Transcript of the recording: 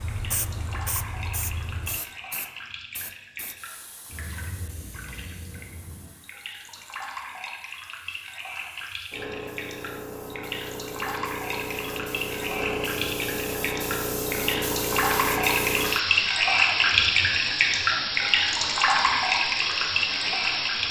(no speech)